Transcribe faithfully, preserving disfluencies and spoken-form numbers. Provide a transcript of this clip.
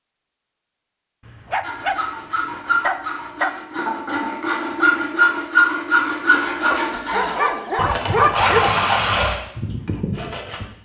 (no speech)